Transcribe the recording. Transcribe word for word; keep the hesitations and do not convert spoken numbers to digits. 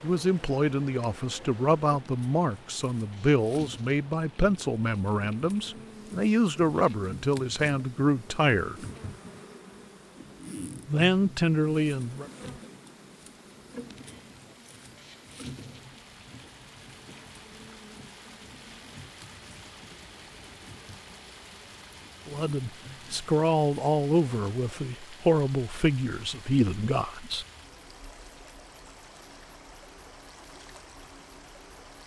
He was employed in the office to rub out the marks on the bills made by pencil memorandums. They used a rubber until his hand grew tired. Then tenderly and blood and scrawled all over with the horrible figures of heathen gods.